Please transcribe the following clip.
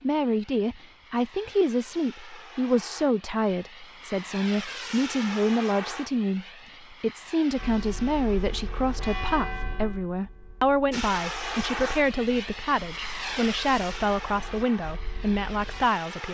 "Mary, dear, I think he is asleep. He was so tired," said Sónya, meeting her in the large sitting room. It seemed to Countess Mary that she crossed her path everywhere. An hour went by, and she prepared to leave the cottage, when a shadow fell across the window and Matlock Styles appeared.